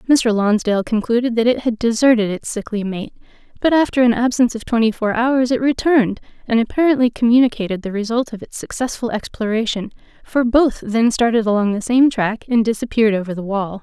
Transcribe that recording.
Mr. Lonsdale concluded that it had deserted its sickly mate, but after an absence of 24 hours it returned, and apparently communicated the result of its successful exploration, for both then started along the same track and disappeared over the wall.